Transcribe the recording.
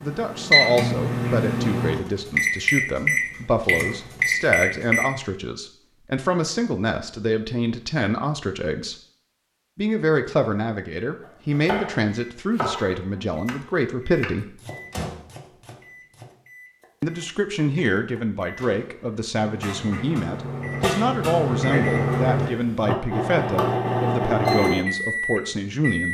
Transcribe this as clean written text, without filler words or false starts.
The Dutch saw also, but at too great a distance to shoot them, buffaloes, stags, and ostriches, and from a single nest they obtained 10 ostrich eggs. Being a very clever navigator, he made the transit through the Strait of Magellan with great rapidity. The description here given by Drake of the savages whom he met does not at all resemble that given by Pigafetta of the Patagonians of Port St. Julian.